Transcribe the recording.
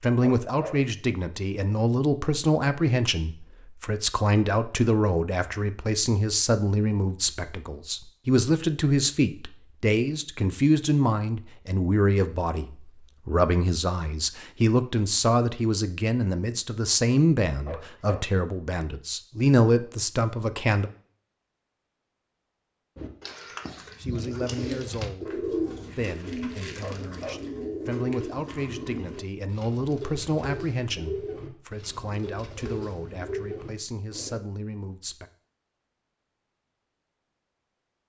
Trembling with outraged dignity and no little personal apprehension, Fritz climbed out to the road after replacing his suddenly removed spectacles. He was lifted to his feet, dazed, confused in mind, and weary of body. Rubbing his eyes, he looked and saw that he was again in the midst of the same band of terrible bandits. Lena lit the stump of a candle. She was 11 years old, thin and ill-nourished. Trembling with outraged dignity and no little personal apprehension, Fritz climbed out to the road after replacing his suddenly removed spectacles.